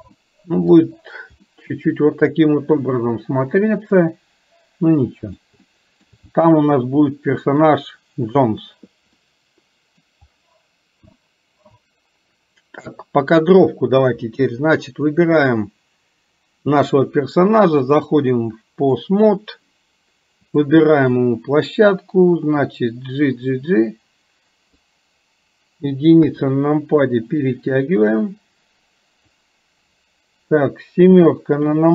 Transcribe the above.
Он будет чуть-чуть вот таким вот образом смотреться. Ну ничего. Там у нас будет персонаж Джонс. Так, покадровку давайте теперь. Значит, выбираем нашего персонажа. Заходим в PostMod. Выбираем ему площадку. Значит, GGG. Единица на нампаде перетягиваем. Так, 7 на нампаде.